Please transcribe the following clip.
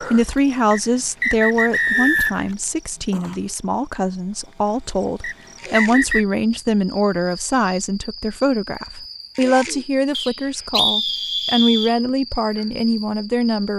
In the 3 houses, there were at one time 16 of these small cousins, all told, and once we ranged them in order of size and took their photograph. We loved to hear the flickers call, and we readily pardoned any one of their number